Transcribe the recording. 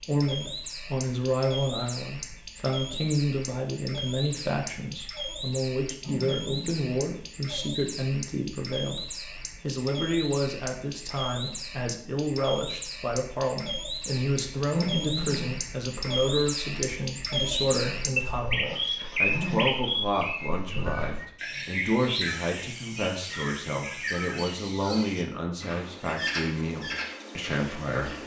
On his arrival on Ireland, found the kingdom divided into many factions, among which either open war or secret enmity prevailed. His liberty was at this time as ill relished by the Parliament, and he was thrown into prison as a promoter of sedition and disorder in the Commonwealth. At 12 o'clock lunch arrived, and Dorothy had to confess to herself that it was a lonely and unsatisfactory meal. Champfire